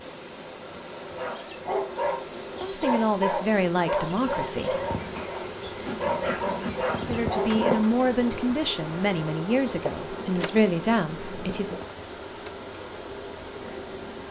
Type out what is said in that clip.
Something in all this very like democracy. Considered to be in a moribund condition many years ago, and is really down. It is